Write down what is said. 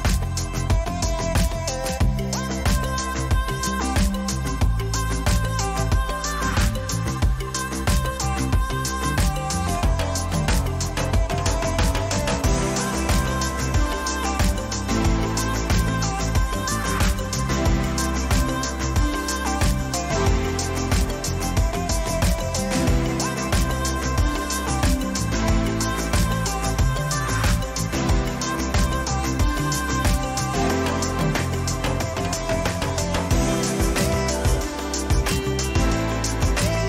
(no speech)